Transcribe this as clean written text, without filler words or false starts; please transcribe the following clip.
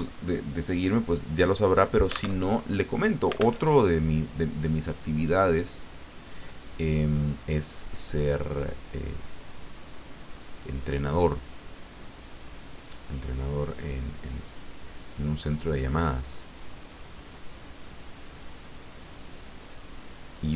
de seguirme, pues ya lo sabrá, pero si no, le comento. Otro de mis actividades es ser entrenador en un centro de llamadas.